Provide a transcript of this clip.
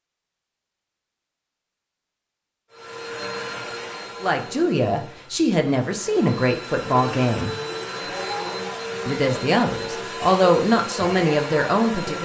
Like Julia, she had never seen a great football game. As the others, although not so many of their own particular